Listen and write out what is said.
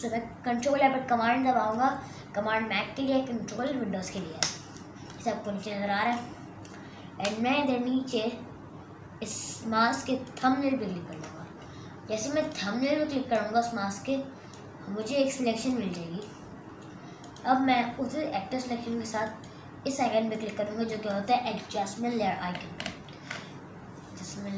तो मैं कंट्रोल यहाँ पर कमांड दबाऊँगा, कमांड मैक के लिए, कंट्रोल विंडोज़ के लिए। ये सबको नीचे नज़र आ रहा है। एंड मैं इधर नीचे इस मास्क के थंबनेल पे क्लिक कर लूँगा। जैसे मैं थंबनेल पे क्लिक करूँगा उस मास्क के, मुझे एक सिलेक्शन मिल जाएगी। अब मैं उस एक्टर सिलेक्शन के साथ इस आइकन पे क्लिक करूँगा जो क्या होता है एडजस्टमेंट लेयर आइकन, जिसमें